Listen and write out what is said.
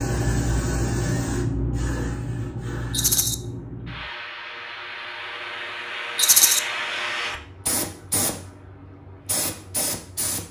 (no speech)